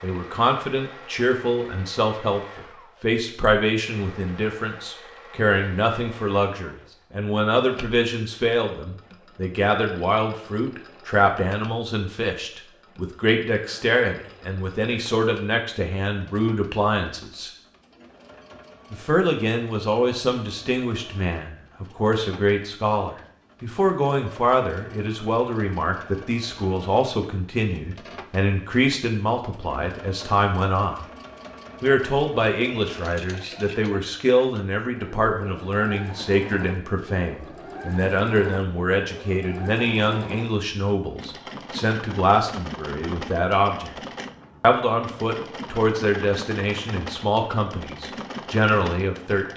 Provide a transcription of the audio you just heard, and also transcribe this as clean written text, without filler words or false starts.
They were confident, cheerful, and self-helpful, faced privation with indifference, caring nothing for luxuries, and when other provisions failed them, they gathered wild fruit, trapped animals, and fished, with great dexterity, and with any sort of next-to-hand rude appliances. The Fer-Leginn was always some distinguished man, of course a great scholar. Before going farther, it is well to remark that these schools also continued, and increased and multiplied as time went on. We are told by English writers that they were skilled in every department of learning, sacred and profane, and that under them were educated many young English nobles, sent to Glastonbury with that object. They traveled on foot towards their destination in small companies, generally of 13.